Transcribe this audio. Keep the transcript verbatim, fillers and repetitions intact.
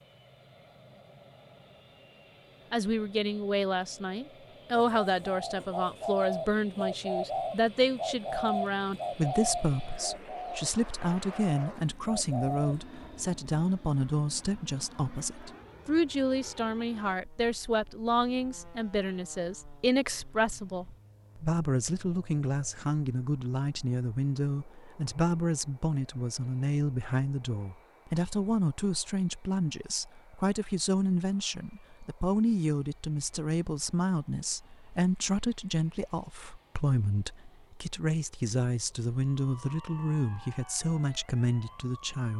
As we were getting away last night, oh, how that doorstep of Aunt Flora's burned my shoes, that they should come round. With this purpose, she slipped out again and, crossing the road, sat down upon a doorstep just opposite. Through Julie's stormy heart there swept longings and bitternesses, inexpressible. Barbara's little looking-glass hung in a good light near the window, and Barbara's bonnet was on a nail behind the door. And after one or two strange plunges, quite of his own invention, the pony yielded to Mister Abel's mildness, and trotted gently off. Cloymont, Kit raised his eyes to the window of the little room he had so much commended to the child.